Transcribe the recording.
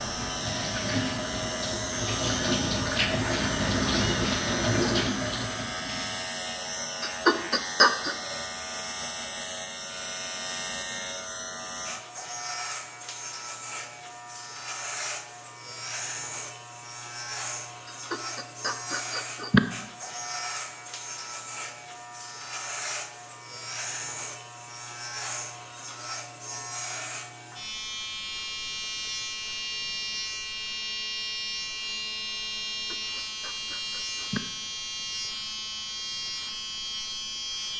(no speech)